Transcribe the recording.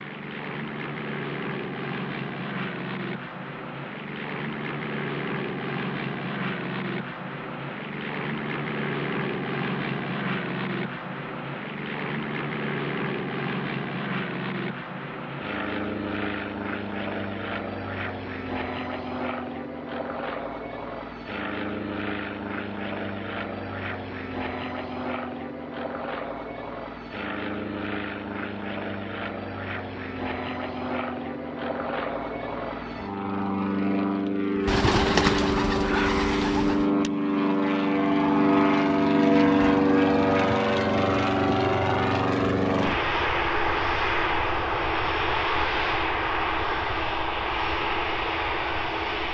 (no speech)